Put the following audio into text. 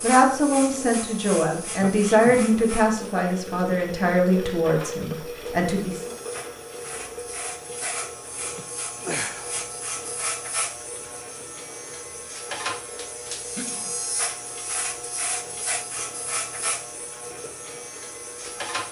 But Absalom sent to Joab, and desired him to pacify his father entirely towards him, and to be...